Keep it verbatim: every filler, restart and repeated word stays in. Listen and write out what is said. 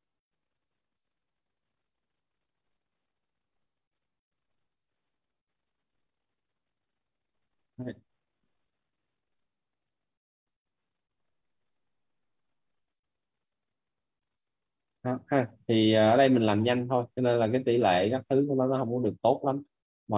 はい。Ha, ha. Thì à, ở đây mình làm nhanh thôi cho nên là cái tỷ lệ các thứ của nó nó không có được tốt lắm,